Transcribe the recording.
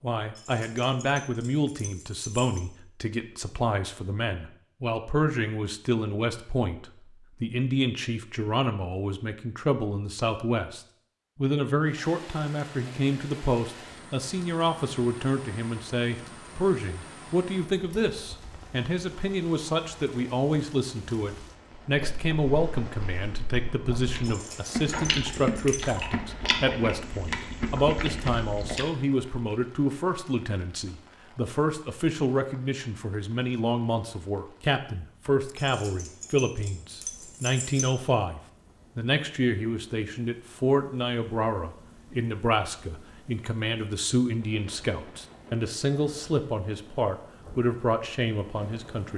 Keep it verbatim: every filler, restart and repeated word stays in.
Why, I had gone back with a mule team to Siboney to get supplies for the men. While Pershing was still in West Point, the Indian chief Geronimo was making trouble in the southwest. Within a very short time after he came to the post, a senior officer would turn to him and say, "Pershing, what do you think of this?" And his opinion was such that we always listened to it. Next came a welcome command to take the position of Assistant Instructor of Tactics at West Point. About this time also, he was promoted to a first lieutenancy, the first official recognition for his many long months of work. Captain, First Cavalry, Philippines, nineteen oh five. The next year he was stationed at Fort Niobrara in Nebraska in command of the Sioux Indian Scouts, and a single slip on his part would have brought shame upon his country.